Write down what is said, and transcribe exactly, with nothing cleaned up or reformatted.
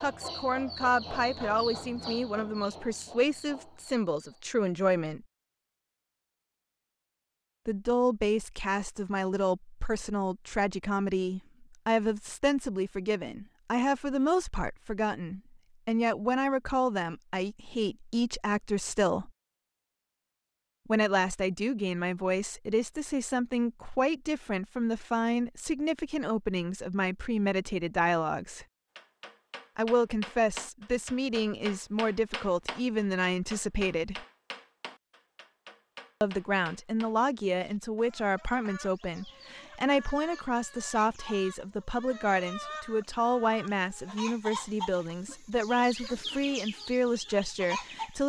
Puck's corncob pipe had always seemed to me one of the most persuasive symbols of true enjoyment. The dull bass cast of my little personal tragicomedy I have ostensibly forgiven. I have for the most part forgotten, and yet when I recall them, I hate each actor still. When at last I do gain my voice, it is to say something quite different from the fine, significant openings of my premeditated dialogues. I will confess, this meeting is more difficult even than I anticipated. Of the ground in the loggia into which our apartments open, and I point across the soft haze of the public gardens to a tall white mass of university buildings that rise with a free and fearless gesture to